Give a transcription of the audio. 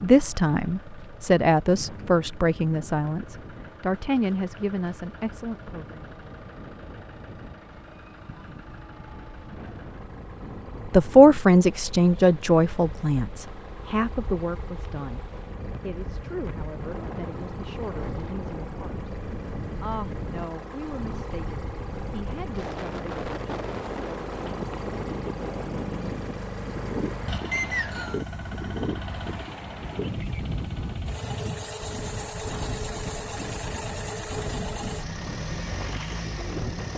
"This time," said Athos, first breaking the silence, "D'Artagnan has given us an excellent program." The four friends exchanged a joyful glance. Half of the work was done. It is true, however, that it was the shorter and easier part. Ah, no, we were mistaken. He had discovered a treasure.